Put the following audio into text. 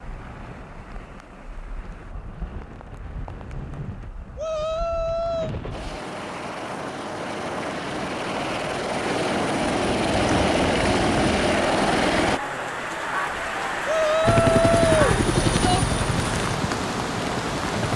(no speech)